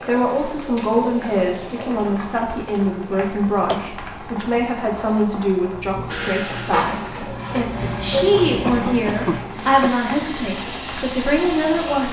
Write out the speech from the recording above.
There are also some golden hairs sticking on the stumpy end of the broken brush, which may have had something to do with Jock's straight sides. If she were here, I would not hesitate, but to bring another one